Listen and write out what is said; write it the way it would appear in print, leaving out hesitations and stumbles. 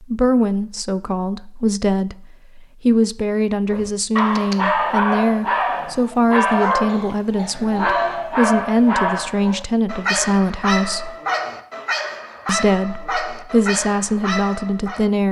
Berwin, so-called, was dead. He was buried under his assumed name, and there, so far as the obtainable evidence went, was an end to the strange tenant of the silent house. He was dead. His assassin had melted into thin air.